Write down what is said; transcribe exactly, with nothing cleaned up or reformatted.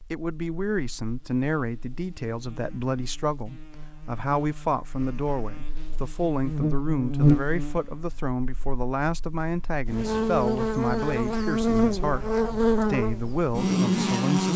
It would be wearisome to narrate the details of that bloody struggle, of how we fought from the doorway, the full length of the room, to the very foot of the throne, before the last of my antagonists fell with my blade piercing his heart. Day, the will of sullen